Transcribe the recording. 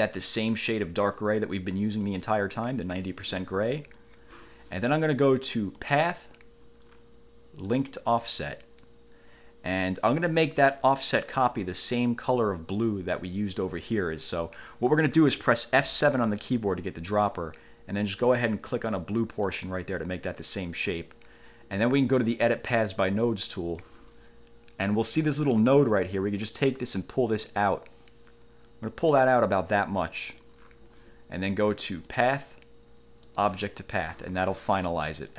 at the same shade of dark gray that we've been using the entire time, the 90% gray. And then I'm going to go to Path, Linked Offset. And I'm going to make that offset copy the same color of blue that we used over here. So what we're going to do is press F7 on the keyboard to get the dropper, and then just go ahead and click on a blue portion right there to make that the same shape. And then we can go to the Edit Paths by Nodes tool, and we'll see this little node right here. We can just take this and pull this out. I'm going to pull that out about that much, and then go to Path, Object to Path, and that'll finalize it.